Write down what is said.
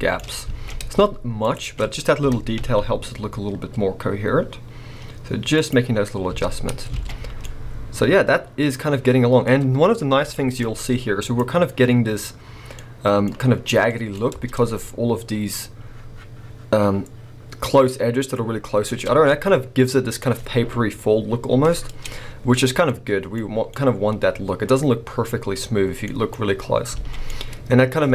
gaps. It's not much, but just that little detail helps it look a little bit more coherent. So just making those little adjustments. So yeah, that is kind of getting along. And one of the nice things you'll see here is we're kind of getting this kind of jaggedy look because of all of these close edges that are really close to each other, and that kind of gives it this kind of papery fold look almost, which is kind of good. We kind of want that look. It doesn't look perfectly smooth if you look really close, and that kind of